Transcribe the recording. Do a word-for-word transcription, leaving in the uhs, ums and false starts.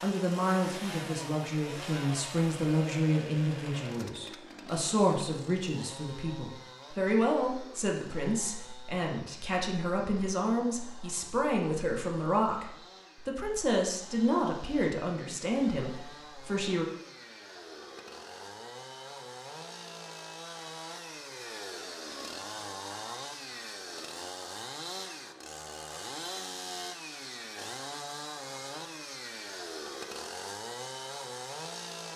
Under the mild heat of this luxury of kings springs the luxury of individuals, a source of riches for the people. Very well, said the prince, and, catching her up in his arms, he sprang with her from the rock. The princess did not appear to understand him, for she